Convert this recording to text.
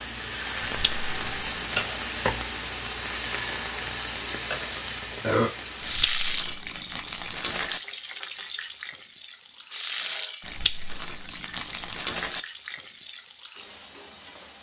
(no speech)